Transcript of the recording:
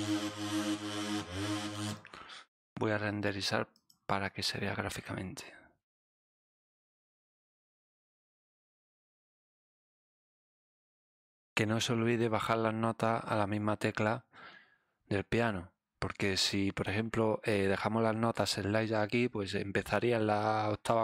Voy a renderizar para que se vea gráficamente. Que no se olvide bajar las notas a la misma tecla del piano, porque si por ejemplo dejamos las notas slide aquí, pues empezaría en la octava